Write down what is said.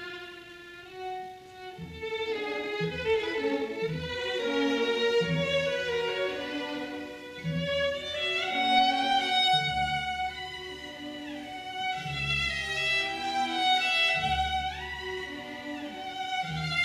(no speech)